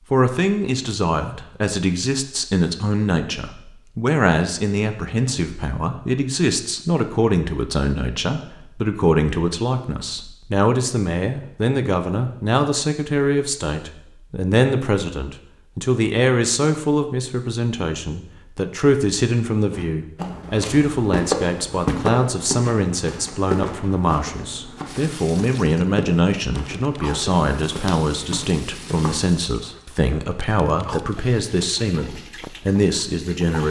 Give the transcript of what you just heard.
For a thing is desired as it exists in its own nature, whereas in the apprehensive power it exists not according to its own nature, but according to its likeness. Now it is the mayor, then the governor, now the secretary of state, and then the president, until the air is so full of misrepresentation that truth is hidden from the view, as beautiful landscapes by the clouds of summer insects blown up from the marshes. Therefore, memory and imagination should not be assigned as powers distinct from the senses. Thing, a power that prepares this semen, and this is the generation.